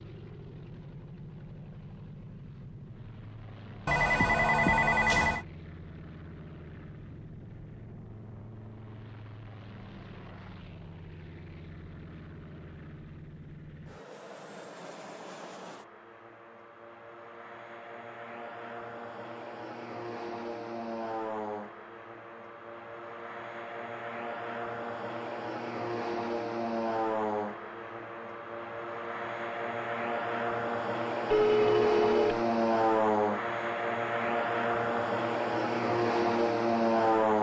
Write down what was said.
(no speech)